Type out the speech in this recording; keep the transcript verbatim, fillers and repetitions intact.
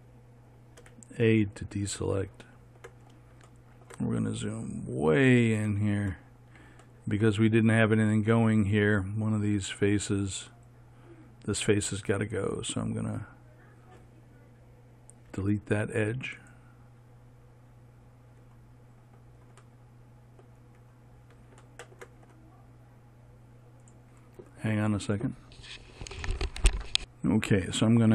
A to deselect. We're going to zoom way in here because we didn't have anything going here. One of these faces, this face has got to go, so I'm going to delete that edge. Hang on a second. Okay, so I'm going to